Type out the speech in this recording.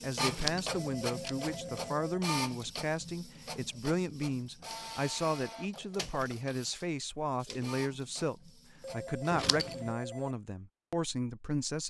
As they passed the window through which the farther moon was casting its brilliant beams, I saw that each of the party had his face swathed in layers of silk. I could not recognize one of them. Forcing the princess